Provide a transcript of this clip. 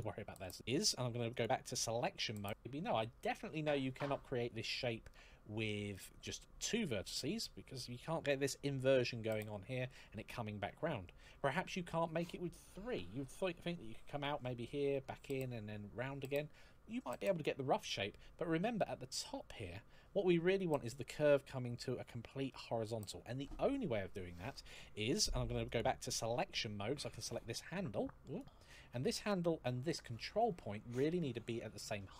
worry about that. And I'm going to go back to selection mode. No, I definitely know you cannot create this shape with just 2 vertices, because you can't get this inversion going on here and it coming back round. Perhaps you can't make it with 3. You'd think that you could come out maybe here, back in, and then round again. You might be able to get the rough shape, but remember at the top here, what we really want is the curve coming to a complete horizontal, and the only way of doing that is, and I'm going to go back to selection mode so I can select this handle, and this handle and this control point really need to be at the same